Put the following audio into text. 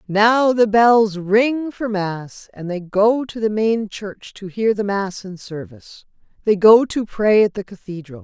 Now the bells ring for Mass, and they go to the main church to hear the Mass and service. They go to pray at the cathedral.